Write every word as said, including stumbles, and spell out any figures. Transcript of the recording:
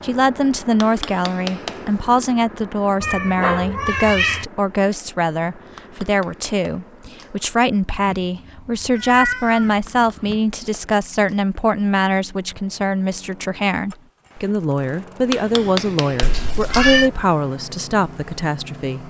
She led them to the north gallery, and pausing at the door said merrily, "The ghost, or ghosts rather, for there were two, which frightened Paddy, were Sir Jasper and myself meeting to discuss certain important matters which concerned Mister Treherne." And the lawyer, for the other was a lawyer, were utterly powerless to stop the catastrophe.